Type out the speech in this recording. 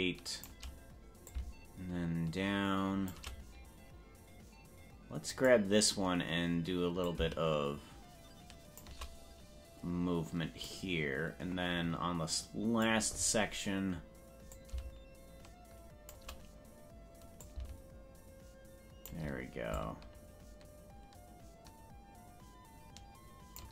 8. And then down. Let's grab this one and do a little bit of movement here. And then on the last section, there we go.